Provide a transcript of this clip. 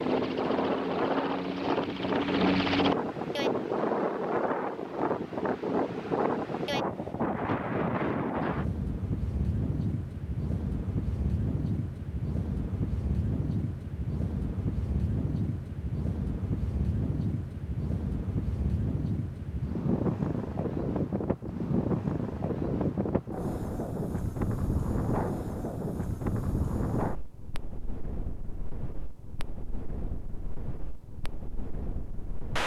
(no speech)